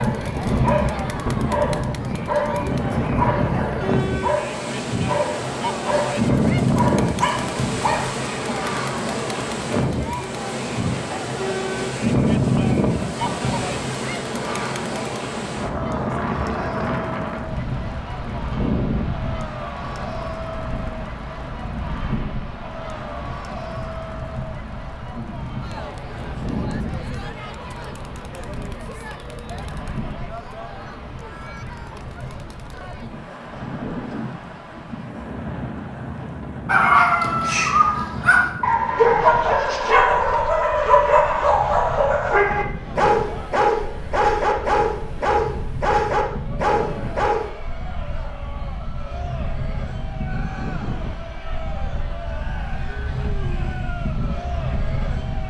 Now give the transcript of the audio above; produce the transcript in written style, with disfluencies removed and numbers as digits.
(no speech)